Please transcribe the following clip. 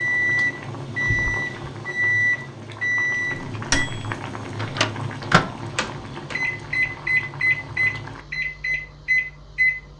(no speech)